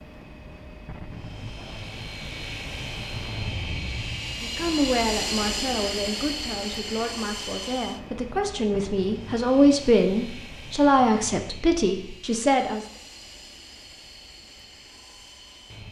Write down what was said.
Become aware that Marcel was in good terms with Lord Maxwell's, but the question with me has always been, shall I accept pity? She said as